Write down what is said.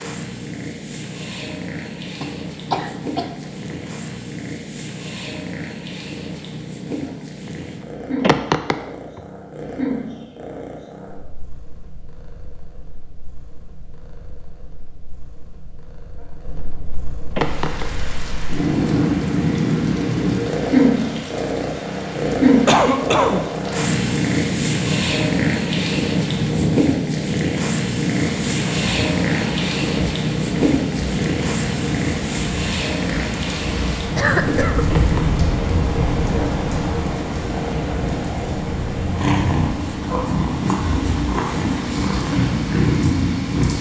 (no speech)